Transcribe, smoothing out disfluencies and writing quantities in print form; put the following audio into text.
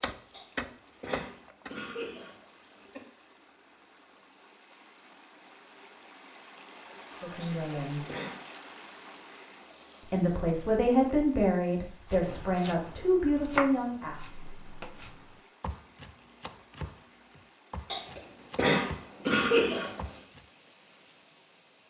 In the place where they had been buried, there sprang up 2 beautiful young apples.